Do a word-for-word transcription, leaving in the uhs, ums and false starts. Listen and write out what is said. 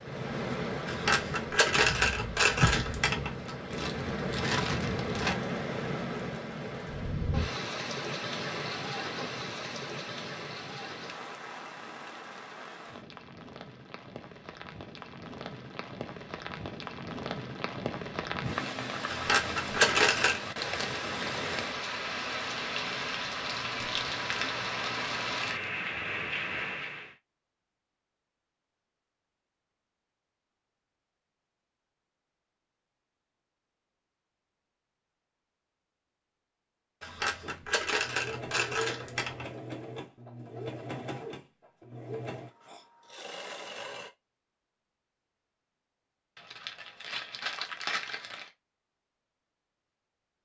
(no speech)